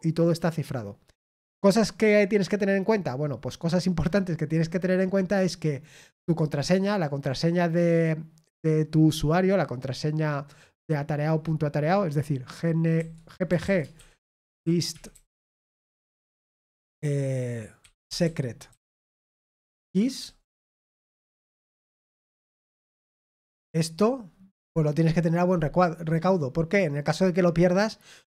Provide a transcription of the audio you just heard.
y todo está cifrado. Cosas que tienes que tener en cuenta. Bueno, pues cosas importantes que tienes que tener en cuenta es que tu contraseña, la contraseña de tu usuario, la contraseña de atareado.atareado, es decir, gpg list secret keys, esto pues lo tienes que tener a buen recaudo. ¿Por qué? En el caso de que lo pierdas,